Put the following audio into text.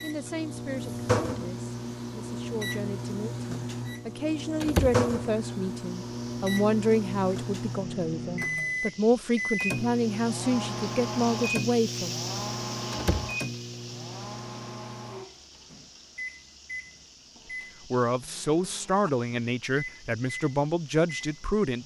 In the same spirit of kindness, Mrs. Shaw journeyed to meet him, occasionally dreading the first meeting and wondering how it would be got over, but more frequently planning how soon she could get Margaret away from him. Were of so startling a nature that Mr. Bumble judged it prudent